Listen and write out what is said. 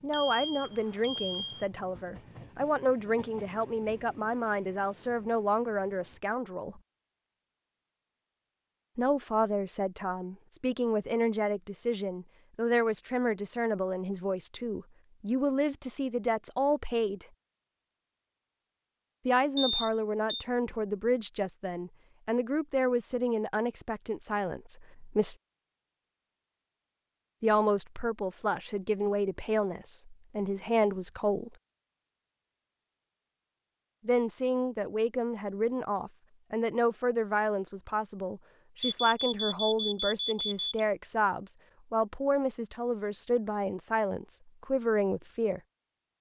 "No, I've not been drinking," said Tulliver. "I want no drinking to help me make up my mind as I'll serve no longer under a scoundrel." "No, father," said Tom, speaking with energetic decision, though there was tremor discernible in his voice too. "You will live to see the debts all paid." The eyes in the parlour were not turned toward the bridge just then, and the group there was sitting in unexpectant silence. The almost purple flush had given way to paleness, and his hand was cold. Then, seeing that Wakem had ridden off, and that no further violence was possible, she slackened her hold and burst into hysteric sobs, while poor Mrs. Tulliver stood by in silence, quivering with fear.